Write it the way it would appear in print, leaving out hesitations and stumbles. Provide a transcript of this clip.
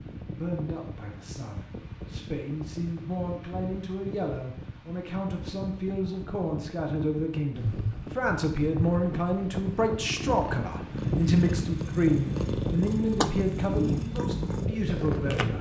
burned up by the sun. Spain seemed more inclining to a yellow, on account of some fields of corn scattered over the kingdom. France appeared more inclining to a bright straw colour, intermixed with green, and England appeared covered with most beautiful verdure.